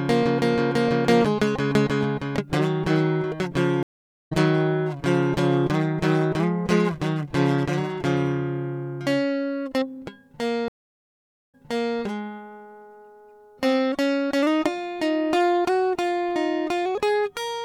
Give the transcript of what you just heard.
(no speech)